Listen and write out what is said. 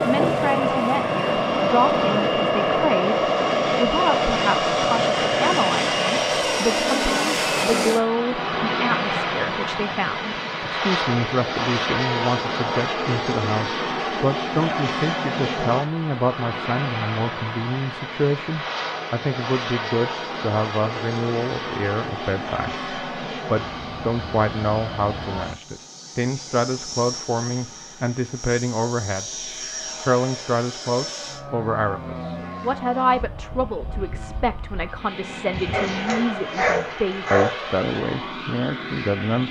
Many friends who met here dropped in because they prayed, without perhaps consciously analyzing the company, the glow, and atmosphere which they found. Excuse me, interrupted Lucy, who wanted to get into the house, but don't you think you could tell me about my friend in a more convenient situation? I think it would be good to have a renewal of air at bedtime, but don't quite know how to manage it. Thin stratus cloud forming and dissipating overhead, curling stratus clouds over Erebus. What had I but trouble to expect when I condescended to use it with my face? Oh, that way. Yeah,